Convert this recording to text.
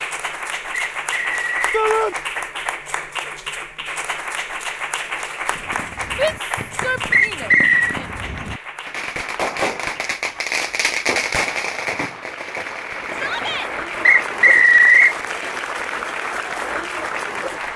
Mr. Penis.